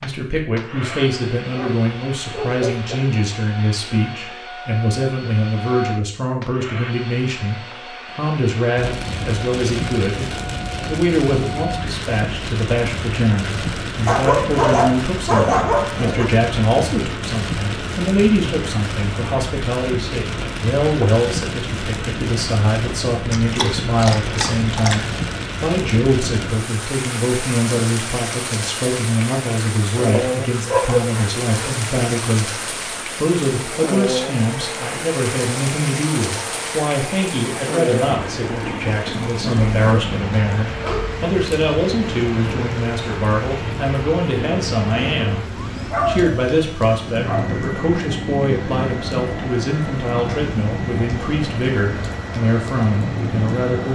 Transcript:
Mr. Pickwick, whose face had been undergoing most surprising changes during this speech, and was evidently on the verge of a strong burst of indignation, calmed his wrath as well as he could. The waiter was at once dispatched to the bashful janitor, and the bashful gentleman took something. Mr. Jackson also took something, and the ladies took something for hospitality's sake. Well, well, said Mr. Pickwick with a sigh, but softening into a smile at the same time. By Jove, said Perkins, taking both hands out of his pockets and striking the knuckles of his right against the palm of his left emphatically. Those are the ugliest stamps I've ever had anything to do with. Why, thank you, I'd rather not, said Mr. Jackson with some embarrassment of manner. Mother said I wasn't to, rejoined Master Bartle. I'm a-going to have some, I am. Cheered by this prospect, the precocious boy applied himself to his infantile treadmill with increased vigor, and therefrom, in a rather